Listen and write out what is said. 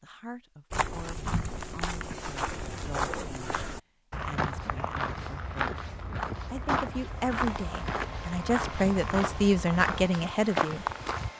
The heart of poor is always a dull pain. Adam's connected for hope. I think of you every day, and I just pray that those thieves are not getting ahead of you.